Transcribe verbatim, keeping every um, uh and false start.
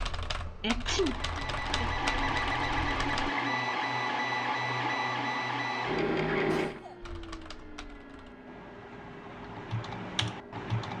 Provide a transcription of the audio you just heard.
Ettin.